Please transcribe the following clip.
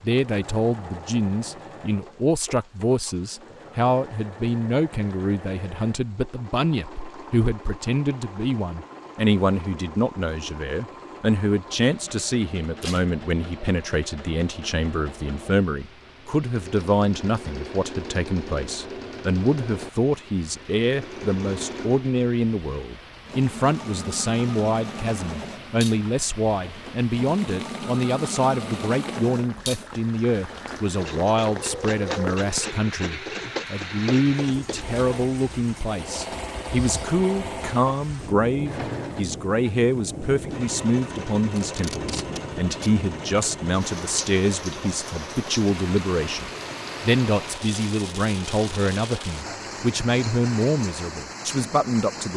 There they told the jinns in awestruck voices how it had been no kangaroo they had hunted but the bunyip, who had pretended to be one. Anyone who did not know Javert, and who had chanced to see him at the moment when he penetrated the antechamber of the infirmary, could have divined nothing of what had taken place, and would have thought his air the most ordinary in the world. In front was the same wide chasm, only less wide, and beyond it, on the other side of the great yawning cleft in the earth, was a wild spread of morass country, a gloomy, terrible-looking place. He was cool, calm, grave. His grey hair was perfectly smoothed upon his temples, and he had just mounted the stairs with his habitual deliberation. Then Dot's busy little brain told her another thing, which made her more miserable. She was buttoned up to the